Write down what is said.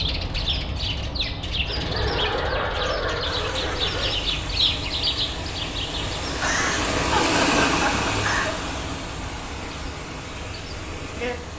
Okay.